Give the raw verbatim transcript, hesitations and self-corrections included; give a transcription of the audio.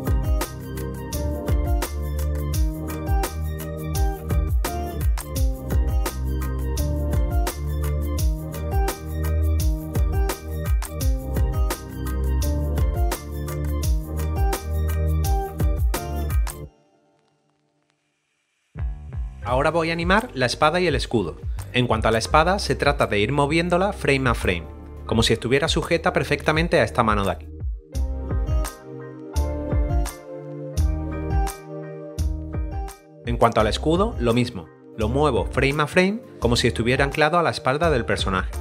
Ahora voy a animar la espada y el escudo. En cuanto a la espada, se trata de ir moviéndola frame a frame, como si estuviera sujeta perfectamente a esta mano de aquí. En cuanto al escudo, lo mismo, lo muevo frame a frame como si estuviera anclado a la espalda del personaje.